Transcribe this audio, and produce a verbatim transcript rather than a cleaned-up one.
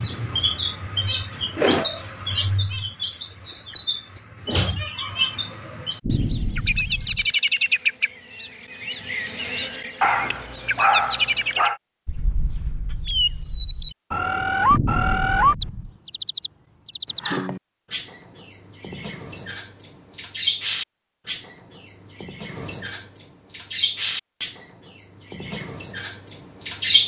(no speech)